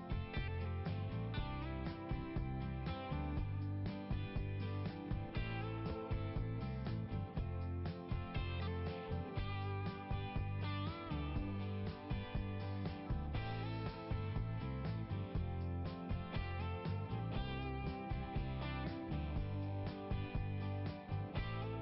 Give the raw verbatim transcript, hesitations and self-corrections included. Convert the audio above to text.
(no speech)